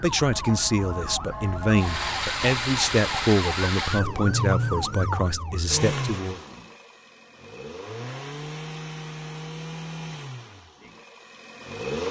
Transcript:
They try to conceal this, but in vain, for every step forward along the path pointed out for us by Christ is a step toward.